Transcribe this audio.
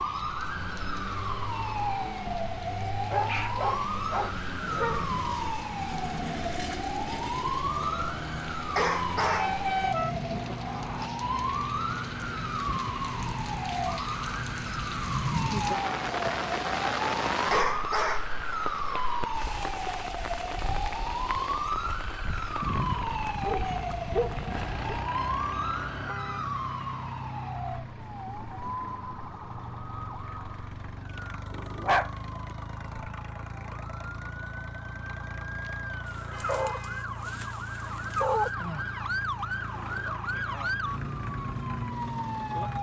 (no speech)